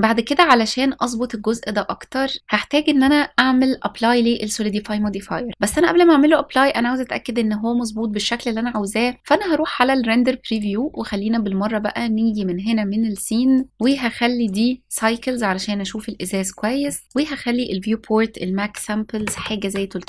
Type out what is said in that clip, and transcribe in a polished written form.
بعد كده علشان اظبط الجزء ده اكتر هحتاج ان انا اعمل ابلاي للسوليديفاي موديفاير، بس انا قبل ما اعمله ابلاي انا عاوزه اتاكد ان هو مظبوط بالشكل اللي انا عاوزاه. فانا هروح على الريندر بريفيو، وخلينا بالمره بقى نيجي من هنا من السين، وهخلي دي سايكلز علشان اشوف الازاز كويس، وهخلي الفيو بورت الماك سامبلز حاجه زي 300